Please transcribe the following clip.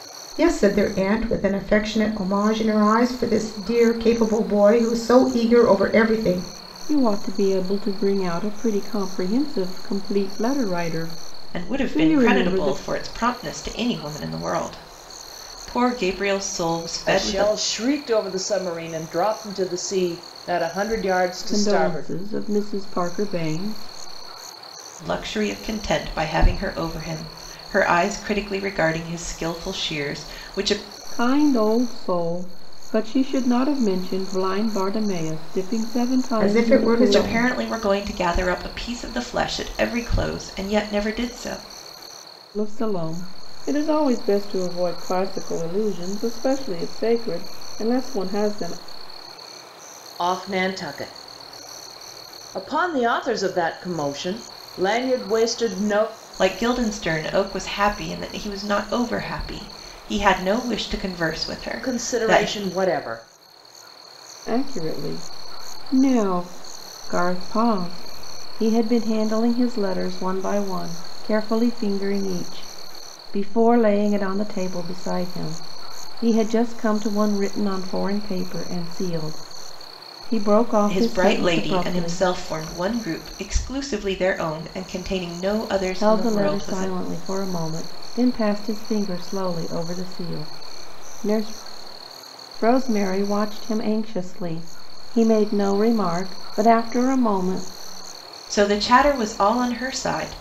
Yes, said their aunt, with an affectionate homage in her eyes for this dear, capable boy who was so eager over everything. You ought to be able to bring out a pretty comprehensive, complete letter writer. And would have been creditable for its promptness to any woman in the world. Poor Gabriel's soul was fed with a shell shrieked over the submarine and dropped into the sea, not 100 yards to starboard. Condolences of Mrs. Parker Baines. Luxury of content by having her over him, her eyes critically regarding his skillful shears, which a kind old soul, but she should not have mentioned blind Bartimaeus dipping 7 times as if it were which apparently were going to gather up a piece of the flesh at every close, and yet never did so. Of Salome. It is always best to avoid classical allusions, especially if sacred, unless one has them off Nantucket. Upon the authors of that commotion, Lanyard wasted no... Like Guildenstern, Oak was happy in that he was not over-happy. He had no wish to converse with her. Consideration whatever. Accurately. Now, Garth paused. He had been handling his letters one by one, carefully fingering each, before laying it on the table beside him. He had just come to one written on foreign paper and sealed. He broke off his bright lady and himself formed one group, exclusively their own, and containing no others in the world. Held the letter silently for a moment, then passed his finger slowly over the seal. Nurse Rosemary watched him anxiously. He made no remark, but after a moment... So the chatter was all on her side.